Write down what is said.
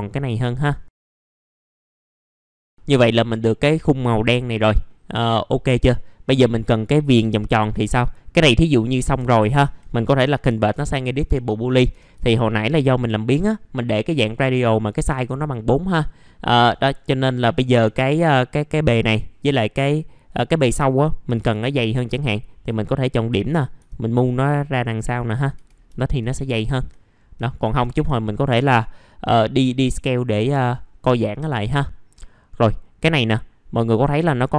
cái này hơn ha. Như vậy là mình được cái khung màu đen này rồi. Ok chưa? Bây giờ mình cần cái viền vòng tròn thì sao? Cái này thí dụ như xong rồi ha, mình có thể là convert nó sang editable boolean. Thì hồi nãy là do mình làm biến á, mình để cái dạng radial mà cái size của nó bằng 4 ha. Đó, cho nên là bây giờ cái bề này với lại cái bề sau á, mình cần nó dày hơn chẳng hạn, thì mình có thể chọn điểm nè, mình move nó ra đằng sau nè ha. Đó thì nó sẽ dày hơn. Đó, còn không chút hồi mình có thể là đi scale để co giãn nó lại ha. Rồi, cái này nè, mọi người có thấy là nó có